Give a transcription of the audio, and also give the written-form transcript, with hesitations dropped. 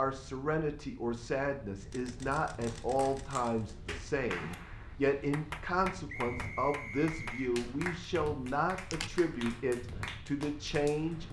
Our serenity or sadness is not at all times the same, yet in consequence of this view, we shall not attribute it to the change